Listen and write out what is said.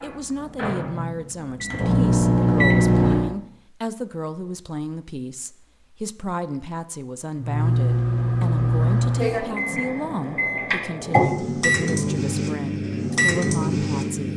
It was not that he admired so much the piece the girl was playing as the girl who was playing the piece. His pride in Patsy was unbounded. "And I'm going to take Patsy along," he continued with a mischievous grin full upon Patsy.